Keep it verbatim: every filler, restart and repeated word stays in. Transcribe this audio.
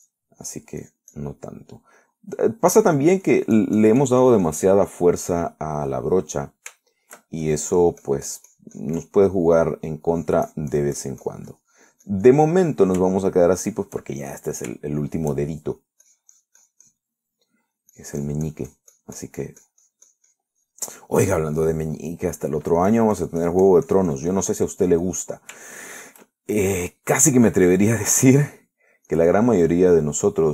Así que no tanto. Pasa también que le hemos dado demasiada fuerza a la brocha y eso pues nos puede jugar en contra de vez en cuando. De momento nos vamos a quedar así pues porque ya este es el, el último dedito. Es el meñique. Así que... Oiga, hablando de meñique, hasta el otro año vamos a tener Juego de Tronos. Yo no sé si a usted le gusta. Eh, casi que me atrevería a decir que la gran mayoría de nosotros